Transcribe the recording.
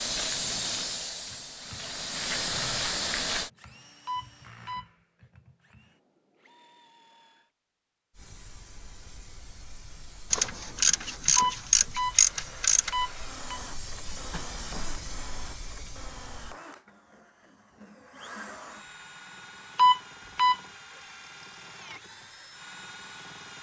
(no speech)